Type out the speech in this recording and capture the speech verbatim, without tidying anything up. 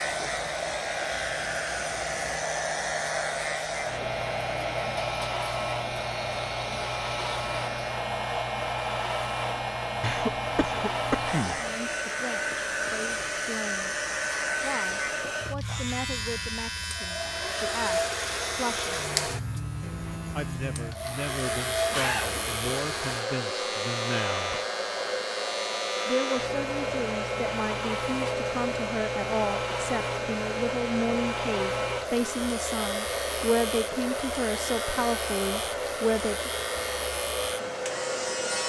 What's the matter with the Mexicans? She asked, flushing. I've never, never been stronger or more convinced than now. There were certain things that might refuse to come to her at all, except in a little morning cave facing the sun, where they came to her so powerfully, where they